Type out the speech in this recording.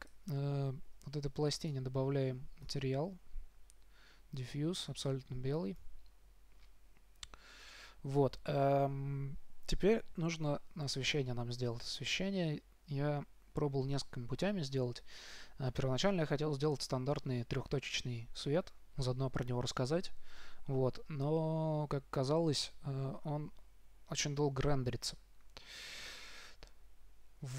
вот этой пластине добавляем материал. Diffuse, абсолютно белый. Вот. Теперь нужно освещение нам сделать. Освещение я пробовал несколькими путями сделать. Первоначально я хотел сделать стандартный трехточечный свет, заодно про него рассказать. Вот. Но, как оказалось, он очень долго рендерится.